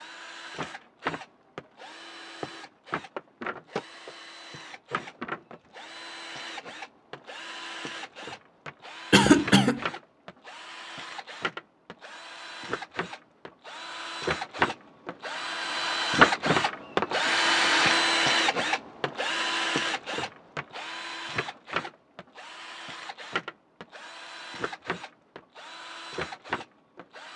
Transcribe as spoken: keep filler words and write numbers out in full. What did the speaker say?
(no speech)